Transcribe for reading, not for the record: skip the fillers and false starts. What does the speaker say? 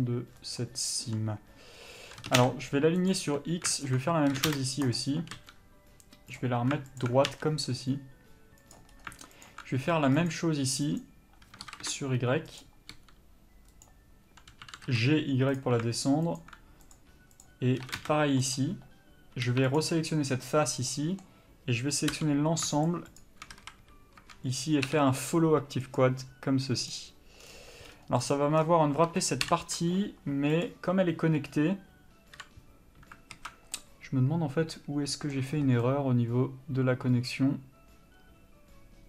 de cette sim. Alors, je vais l'aligner sur X. Je vais faire la même chose ici aussi. Je vais la remettre droite comme ceci. Je vais faire la même chose ici sur Y. GY pour la descendre. Et pareil ici. Je vais resélectionner cette face ici. Et je vais sélectionner l'ensemble ici et faire un follow active quad comme ceci. Alors ça va m'avoir unwrappé cette partie, mais comme elle est connectée, je me demande en fait où est-ce que j'ai fait une erreur au niveau de la connexion.